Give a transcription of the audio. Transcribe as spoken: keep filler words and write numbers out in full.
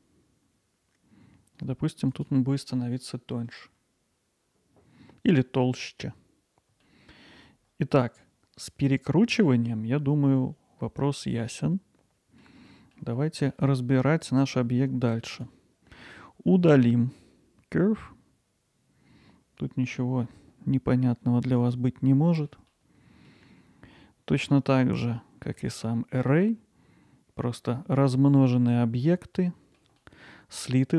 Допустим, тут он будет становиться тоньше. Или толще. Итак, с перекручиванием, я думаю, вопрос ясен. Давайте разбирать наш объект дальше. Удалим curve. Тут ничего непонятного для вас быть не может. Точно так же, как и сам array, просто размноженные объекты слиты